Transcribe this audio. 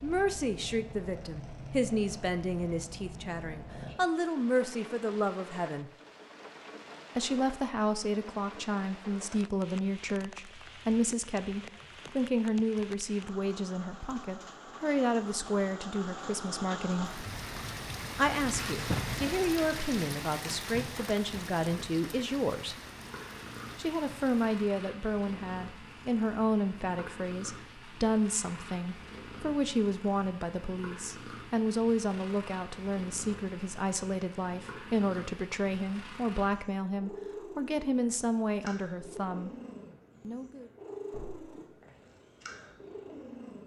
"Mercy!" shrieked the victim, his knees bending and his teeth chattering. "A little mercy for the love of heaven!" As she left the house, 8 o'clock chimed from the steeple of a near church, and Mrs. Kebby, clinking her newly received wages in her pocket, hurried out of the square to do her Christmas marketing. I ask you to hear your opinion about the scrape the bench have got into is yours. She had a firm idea that Berwin had, in her own emphatic phrase, done something for which he was wanted by the police, and was always on the lookout to learn the secret of his isolated life in order to betray him, or blackmail him, or get him in some way under her thumb. No good.